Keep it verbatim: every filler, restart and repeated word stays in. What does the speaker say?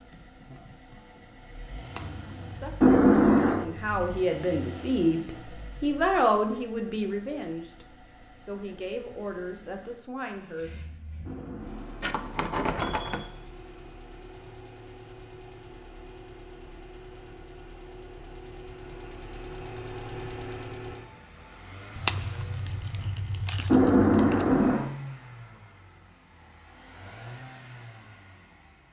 Suffering, and how he had been deceived, he vowed he would be revenged. So he gave orders that the swineherd